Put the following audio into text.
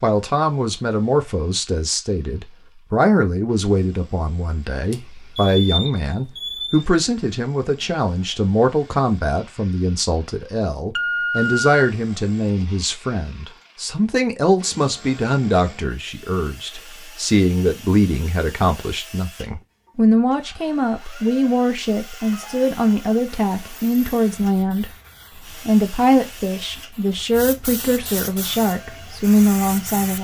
While Tom was metamorphosed as stated, Brierly was waited upon one day by a young man who presented him with a challenge to mortal combat from the insulted El and desired him to name his friend. "Something else must be done, Doctor," she urged, seeing that bleeding had accomplished nothing. When the watch came up, we warshipped and stood on the other tack in towards land, and a pilot fish, the sure precursor of a shark, swimming alongside of us.